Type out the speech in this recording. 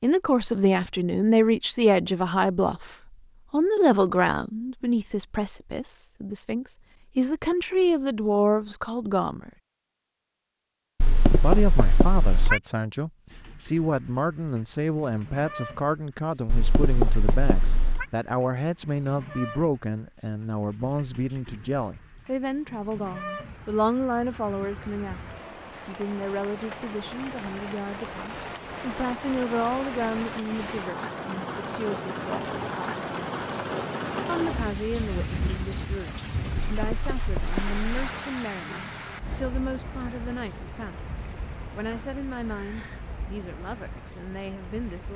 In the course of the afternoon they reached the edge of a high bluff. "On the level ground, beneath this precipice," said the Sphinx, "is the country of the dwarves called Gomer." "The body of my father," said Sancho. "See what marten and sable and pads of carden cotton he's putting into the bags, that our heads may not be broken and our bones beaten to jelly." They then travelled on, the long line of followers coming after, keeping their relative positions 100 yards apart, and passing over all the ground that Moon had traversed in his circuitous walks past. On the Kazi and the witnesses withdrew, and I sat with them in mirth and merriment till the most part of the night was past, when I said in my mind, "These are lovers, and they have been this